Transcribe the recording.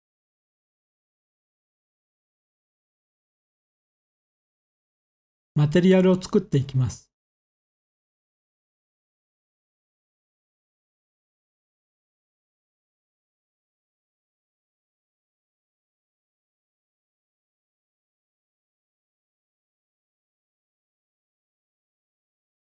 マテリアルを作っていきます。